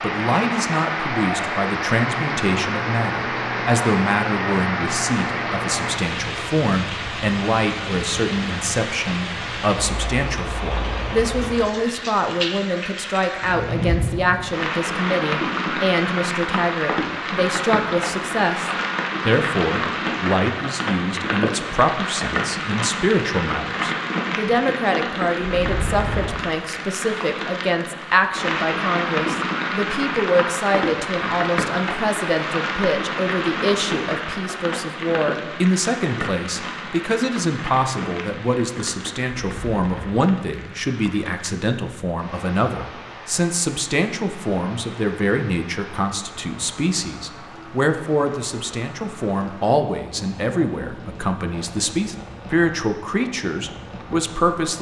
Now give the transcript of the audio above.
But light is not produced by the transmutation of matter, as though matter were in receipt of a substantial form, and light were a certain inception of substantial form. This was the only spot where women could strike out against the action of this committee and Mr. Taggart. They struck with success. Therefore, light is used in its proper sense in spiritual matters. The Democratic Party made its suffrage plank specific against action by Congress. The people were excited to an almost unprecedented pitch over the issue of peace versus war. In the second place, because it is impossible that what is the substantial form of one thing should be the accidental form of another, since substantial forms of their very nature constitute species, wherefore the substantial form always and everywhere accompanies the species. Spiritual creatures was purposely